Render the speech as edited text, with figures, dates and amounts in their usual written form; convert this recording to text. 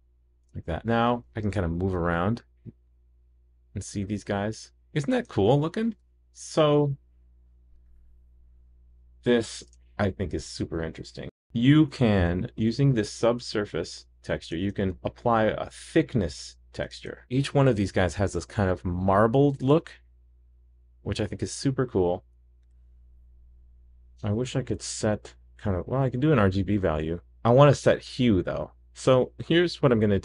like that. Now I can kind of move around and see these guys. Isn't that cool looking? So this I think is super interesting. You can, using this subsurface texture, you can apply a thickness texture. Each one of these guys has this kind of marbled look, which I think is super cool. I wish I could set kind of, well, I can do an RGB value. I want to set hue though. So here's what I'm going to do.